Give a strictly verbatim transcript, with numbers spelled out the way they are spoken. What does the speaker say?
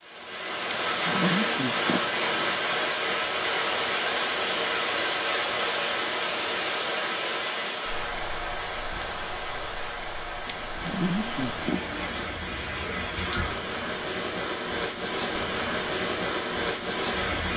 Avanti. Avanti.